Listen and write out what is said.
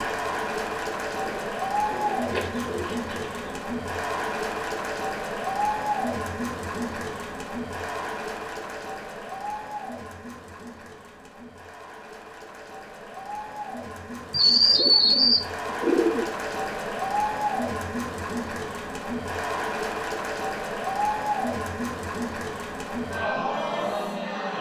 (no speech)